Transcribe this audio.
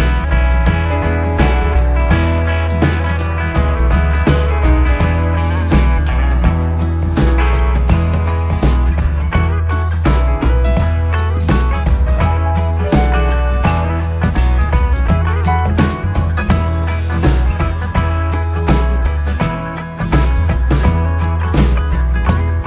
(no speech)